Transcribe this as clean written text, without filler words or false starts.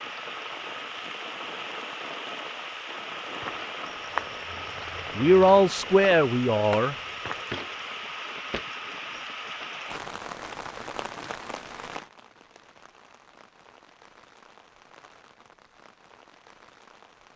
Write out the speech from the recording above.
We're all square, we are.